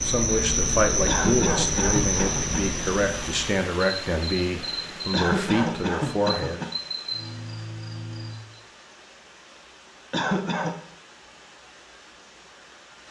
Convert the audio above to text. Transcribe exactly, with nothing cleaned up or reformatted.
Some wish to fight like duelists, believing it would be correct to stand erect and be from their feet to their forehead.